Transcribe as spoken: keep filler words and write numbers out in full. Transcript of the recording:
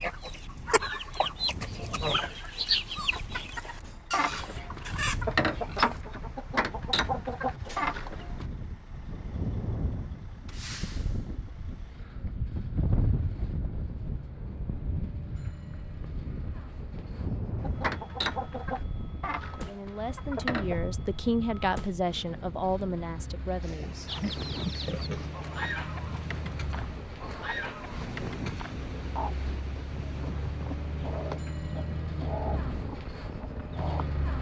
And in less than two years, the king had got possession of all the monastic revenues.